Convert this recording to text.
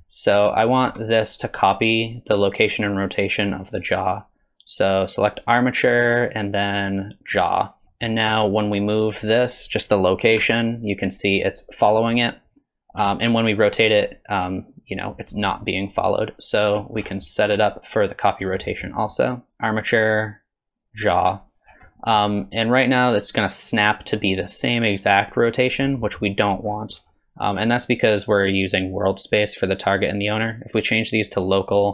So I want this to copy the location and rotation of the jaw. So select armature and then jaw. And now when we move this, just the location, you can see it's following it. And when we rotate it, you know, it's not being followed. So we can set it up for the copy rotation also. Armature, jaw. And right now it's going to snap to be the same exact rotation, which we don't want. And that's because we're using world space for the target and the owner. If we change these to local